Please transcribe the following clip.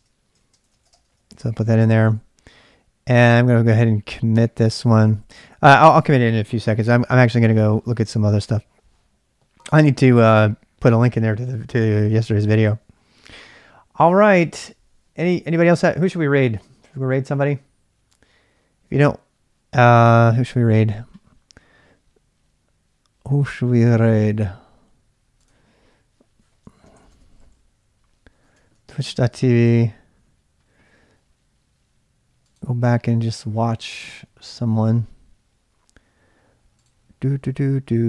So I'll put that in there. And I'm going to go ahead and commit this one. I'll commit it in a few seconds. I'm actually going to go look at some other stuff. I need to put a link in there to yesterday's video. All right. Anybody else? Who should we raid? Should we raid somebody? If you don't, who should we raid? Who should we raid? Twitch.tv. Go back and just watch someone. Do.